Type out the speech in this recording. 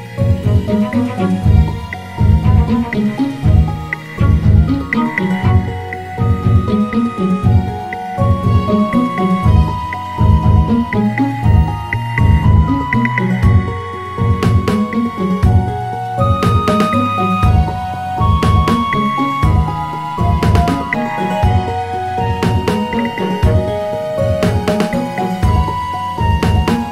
(no speech)